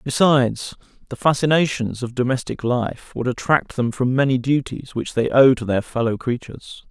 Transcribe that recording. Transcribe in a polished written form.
Besides, the fascinations of domestic life would attract them from many duties which they owe to their fellow creatures.